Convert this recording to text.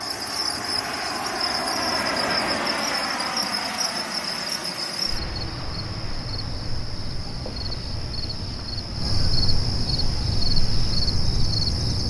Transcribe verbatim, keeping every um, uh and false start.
(no speech)